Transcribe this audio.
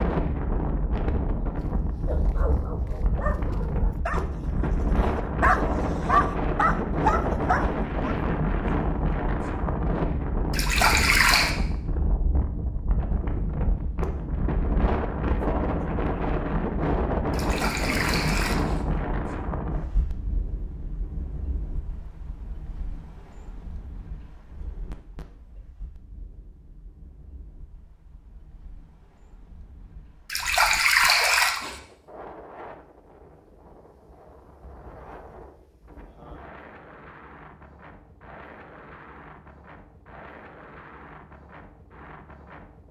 (no speech)